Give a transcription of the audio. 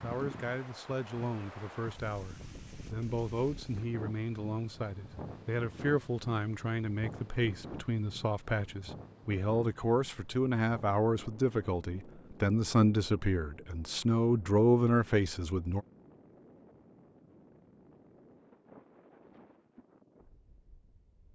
Bowers guided the sledge alone for the first hour. Then both Oates and he remained alongside it. They had a fearful time trying to make the pace between the soft patches. We held a course for 2½ hours with difficulty, then the sun disappeared, and snow drove in our faces with